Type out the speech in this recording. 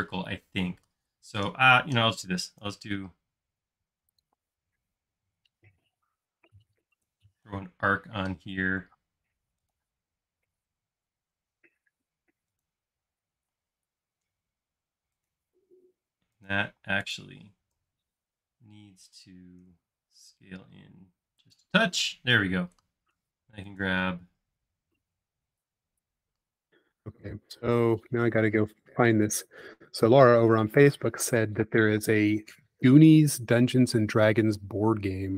circle, I think. So, let's do this. Let's do throw an arc on here. That actually needs to scale in just a touch. There we go. I can grab. Okay, so now I got to go find this. So Laura over on Facebook said that there is a Goonies Dungeons and Dragons board game